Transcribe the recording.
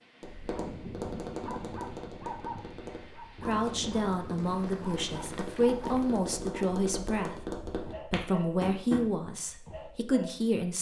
Crouched down among the bushes, afraid almost to draw his breath. But from where he was, he could hear and